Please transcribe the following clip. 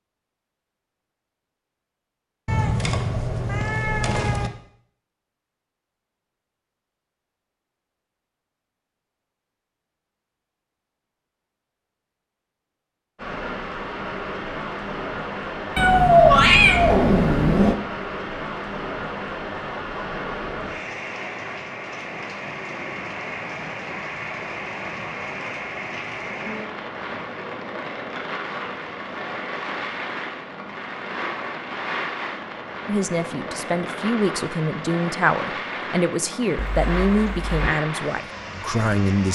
His nephew to spend a few weeks with him at Doom Tower, and it was here that Mimi became Adam's wife. Crying in this